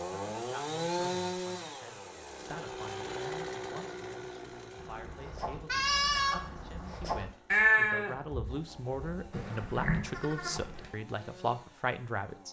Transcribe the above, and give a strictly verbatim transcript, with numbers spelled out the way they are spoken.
Satisfying sounds of lump sums from the fireplace hailed him up the chimney he went, with a rattle of loose mortar and a black trickle of soot. They hurried like a flock of frightened rabbits.